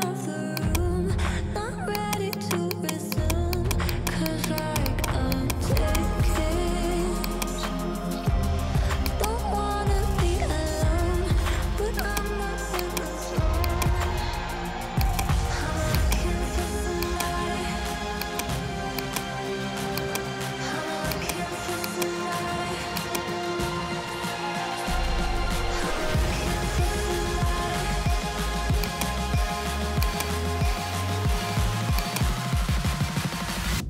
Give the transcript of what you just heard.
(no speech)